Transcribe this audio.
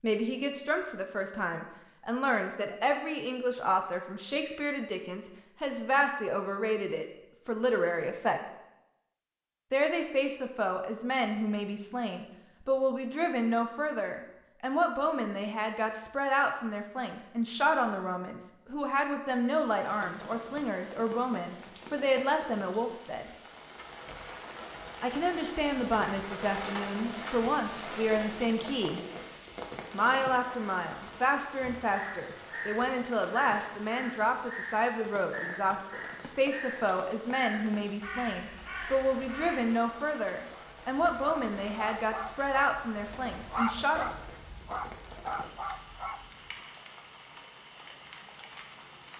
Maybe he gets drunk for the first time and learns that every English author from Shakespeare to Dickens has vastly overrated it for literary effect. There they face the foe as men who may be slain, but will be driven no further. And what bowmen they had got spread out from their flanks and shot on the Romans, who had with them no light armed, or slingers, or bowmen, for they had left them at Wolfstead. I can understand the botanist this afternoon. For once, we are in the same key. Mile after mile, faster and faster, they went until at last the man dropped at the side of the road, exhausted, face the foe as men who may be slain, but will be driven no further. And what bowmen they had got spread out from their flanks and shot them.